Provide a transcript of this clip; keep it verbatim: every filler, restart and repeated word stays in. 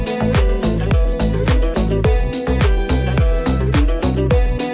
(no speech)